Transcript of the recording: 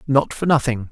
Not for nothing.